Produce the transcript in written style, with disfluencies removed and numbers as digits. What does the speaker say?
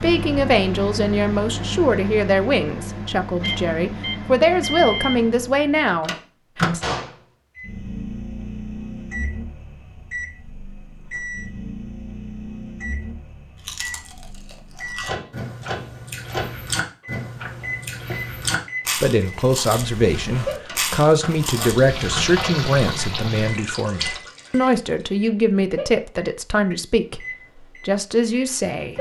"Speaking of angels, and you're most sure to hear their wings," chuckled Jerry, "for there's Will coming this way now." But in close observation caused me to direct a searching glance at the man before me. "An oyster till you give me the tip that it's time to speak." "Just as you say."